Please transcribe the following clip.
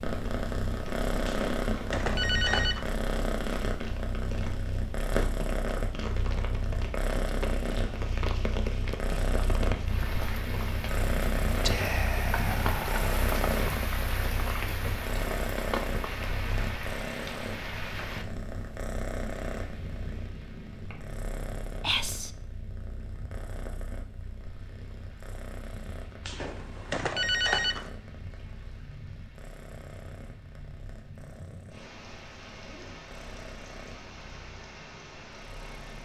(no speech)